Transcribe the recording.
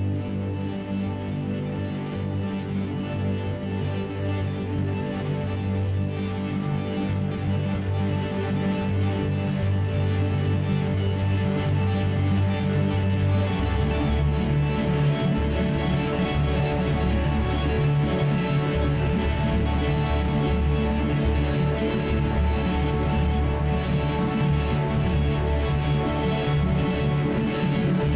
(no speech)